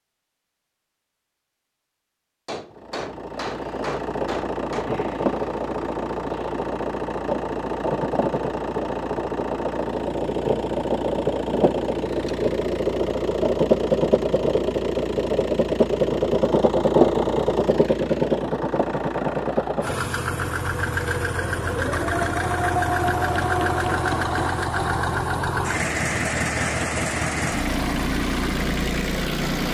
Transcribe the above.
(no speech)